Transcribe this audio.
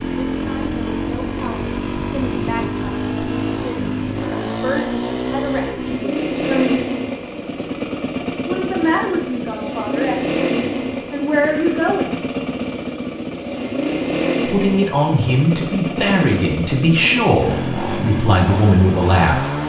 This time there was no coward, timid magpie to do his bidding, but a bird with his head erect, determined. "What is the matter with you, godfather?" asked Timmy, "and where are you going?" "Putting it on him to be buried in, to be sure," replied the woman with a laugh.